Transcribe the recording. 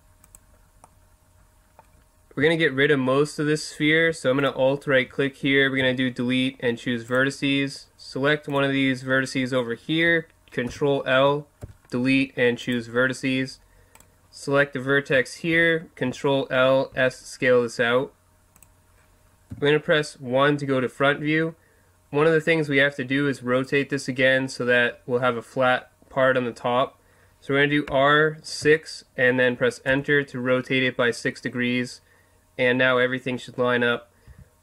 We're going to get rid of most of this sphere, so I'm going to Alt right click here. We're going to do delete and choose vertices. Select one of these vertices over here, Control L, delete and choose vertices. Select the vertex here, Control L, S to scale this out. We're going to press 1 to go to front view. One of the things we have to do is rotate this again so that we'll have a flat part on the top. So we're going to do R6 and then press enter to rotate it by 6 degrees. And now everything should line up.